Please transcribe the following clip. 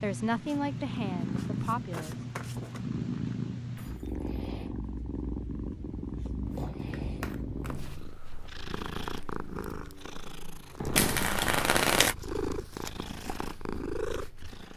There's nothing like the hand of the populace.